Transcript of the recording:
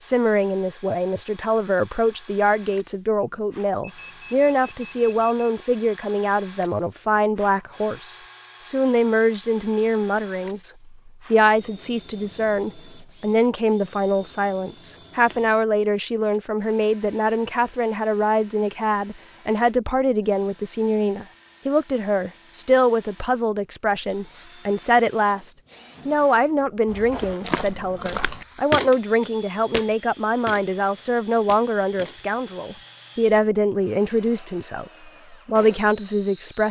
Simmering in this way, Mr. Tulliver approached the yard gates of Dorlcote Mill, near enough to see a well-known figure coming out of them on a fine black horse. Soon they merged into mere mutterings. The eyes had ceased to discern, and then came the final silence. Half an hour later she learned from her maid that Madame Catherine had arrived in a cab and had departed again with the signorina. He looked at her, still with a puzzled expression, and said at last, "No, I've not been drinking," said Tulliver. "I want no drinking to help me make up my mind as I'll serve no longer under a scoundrel." He had evidently introduced himself, while the Countess's expression